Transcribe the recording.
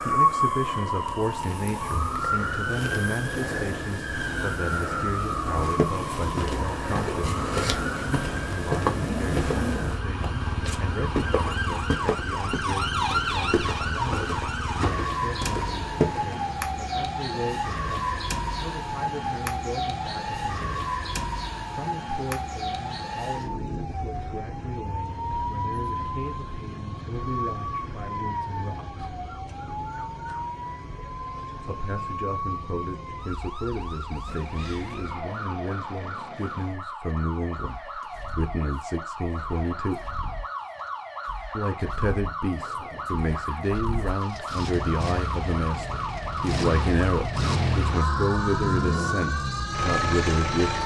The exhibitions of force in nature seem to them the manifestations of that mysterious power felt by the self-consciousness of various manifestations, and recognized that the observation as we rose till the tide of rain broken back from the court all green slips gradually away, where there is a cave of Hades overly lashed by woods and rocks. A passage often quoted in support of this mistaken view is Warren Winslow's Good News from New England, written in 1622. Like a tethered beast who makes a daily round under the eye of the master, he is like an arrow which must go whither it is sent, not whither it wishes.